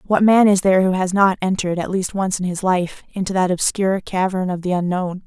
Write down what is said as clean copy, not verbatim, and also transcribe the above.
What man is there who has not entered, at least once in his life, into that obscure cavern of the unknown?